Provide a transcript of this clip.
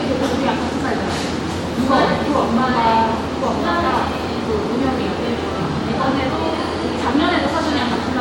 (no speech)